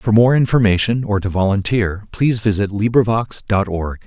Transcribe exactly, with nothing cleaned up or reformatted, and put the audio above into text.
For more information or to volunteer, please visit LibriVox dot org.